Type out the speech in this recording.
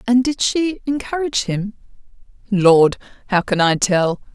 And did she encourage him? Lord, how can I tell?